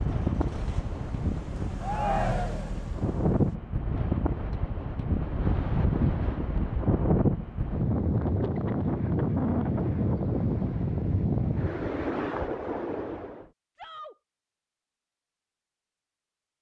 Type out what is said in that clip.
(no speech)